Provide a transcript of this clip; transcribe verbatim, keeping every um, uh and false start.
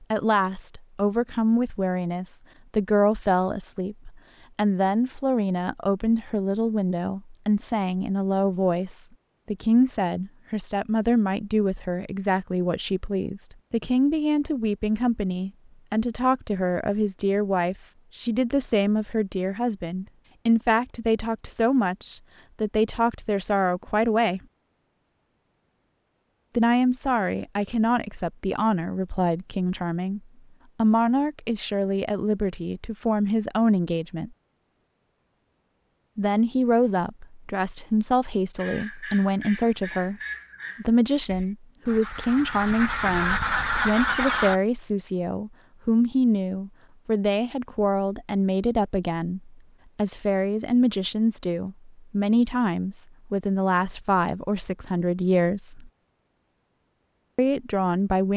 At last, overcome with weariness, the girl fell asleep, and then Florina opened her little window, and sang in a low voice. The king said her stepmother might do with her exactly what she pleased. The king began to weep in company, and to talk to her of his dear wife. She did the same of her dear husband. In fact, they talked so much that they talked their sorrow quite away. "Then I am sorry I cannot accept the honour," replied King Charming. "A monarch is surely at liberty to form his own engagement." Then he rose up, dressed himself hastily, and went in search of her. The magician, who was King Charming's friend, went to the fairy Soussio, whom he knew, for they had quarrelled and made it up again, as fairies and magicians do, many times within the last five or six hundred years. Drawn by